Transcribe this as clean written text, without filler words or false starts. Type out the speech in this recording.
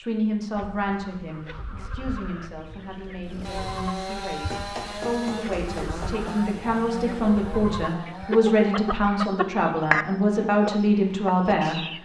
Trini himself ran to him, excusing himself for having made him wait, calling the waiters, taking the candlestick from the porter, who was ready to pounce on the traveller, and was about to lead him to Albert,